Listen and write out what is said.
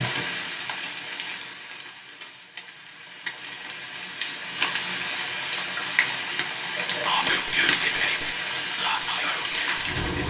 (no speech)